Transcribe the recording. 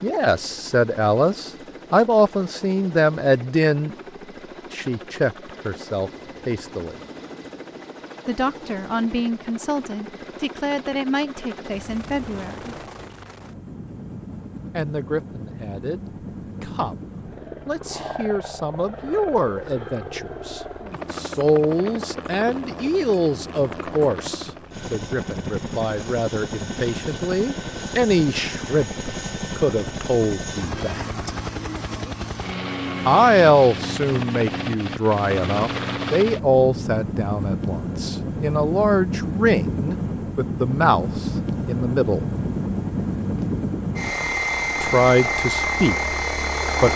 "Yes," said Alice, "I've often seen them at She checked herself hastily. The doctor, on being consulted, declared that it might take place in February. And the Gryphon added, "Come, let's hear some of your adventures." "Soles and eels, of course," the Gryphon replied rather impatiently. "Any shrimp could have told you that. I'll soon make you dry enough." They all sat down at once, in a large ring, with the mouse in the middle. Tried to speak, but